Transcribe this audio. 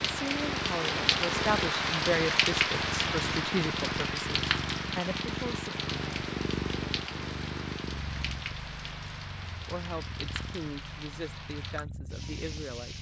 Syrian colonies were established in various districts for strategical purposes, and official or helped its king to resist the advances of the Israelites.